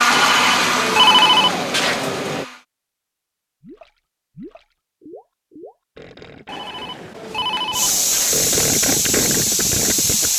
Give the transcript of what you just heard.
(no speech)